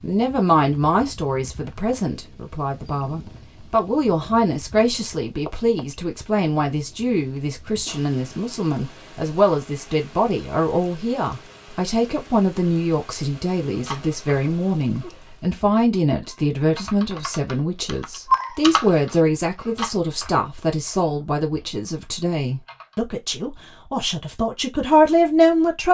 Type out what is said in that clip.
"Never mind my stories for the present," replied the barber; "but will your Highness graciously be pleased to explain why this Jew, this Christian, and this Mussulman, as well as this dead body, are all here? I take up one of the New York City dailies of this very morning, and find in it the advertisement of 7 witches. These words are exactly the sort of stuff that is sold by the witches of to day." "Look at you! I should have thought you could hardly have known what trouble